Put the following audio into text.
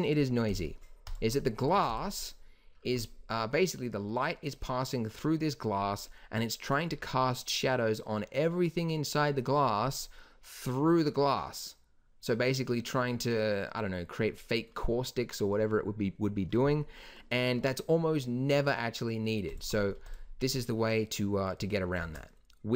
it is noisy is that the glass is basically the light is passing through this glass and it's trying to cast shadows on everything inside the glass through the glass. So basically trying to, I don't know, create fake caustics or whatever it would be doing, and that's almost never actually needed. So this is the way to get around that.